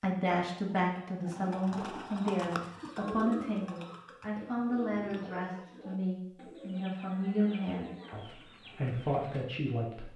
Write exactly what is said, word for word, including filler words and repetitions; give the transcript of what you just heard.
I dashed back to the salon, and there, upon the table, I found the letter addressed to me in her familiar hand. I thought that she liked